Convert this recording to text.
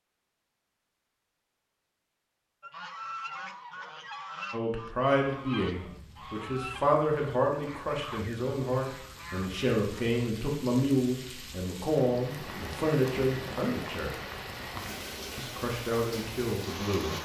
O pride being, which his father had hardly crushed in his own heart, when the sheriff came and took my mule and the corn, the furniture, just crushed out and killed the blue.